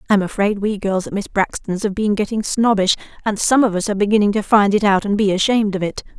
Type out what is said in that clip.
I'm afraid we girls at Miss Braxton's have been getting snobbish, and some of us are beginning to find it out and be ashamed of it.